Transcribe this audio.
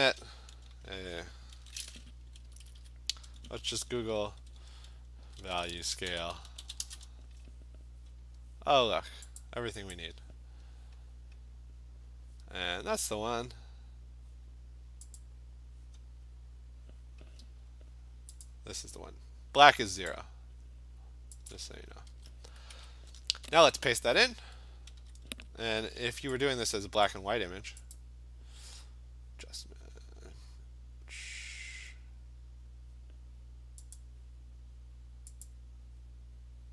Let's just Google value scale. Oh look, everything we need. And that's the one. This is the one. Black is 0. Just so you know. Now let's paste that in. And if you were doing this as a black and white image, adjustment.